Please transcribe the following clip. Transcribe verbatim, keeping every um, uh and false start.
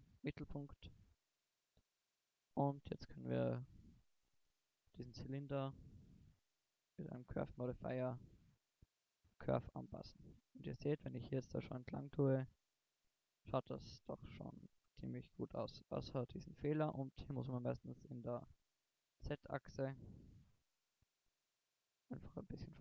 Mittelpunkt. Und jetzt können wir diesen Zylinder mit einem Curve Modifier Curve anpassen. Und ihr seht, wenn ich jetzt da schon entlang tue, schaut das doch schon ziemlich gut aus, außer diesen Fehler. Und hier muss man meistens in der Z-Achse einfach ein bisschen